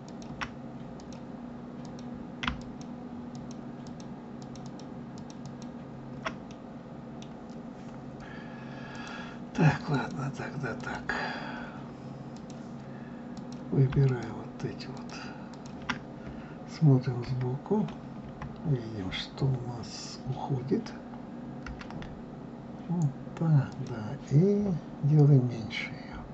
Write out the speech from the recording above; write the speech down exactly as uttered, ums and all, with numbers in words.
Так, ладно, тогда так. Выбираю вот эти вот. Смотрим сбоку. Видим, что у нас уходит. Вот так, да. И делаем меньше.